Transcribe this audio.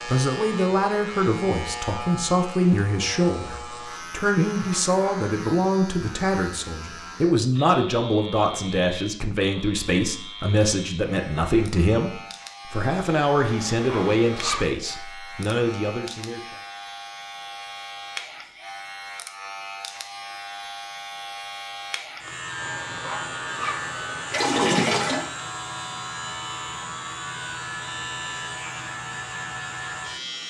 Presently the latter heard a voice talking softly near his shoulder. Turning, he saw that it belonged to the tattered soldier. It was not a jumble of dots and dashes conveying through space a message that meant nothing to him. For half an hour he sent it away into space. None of the others in their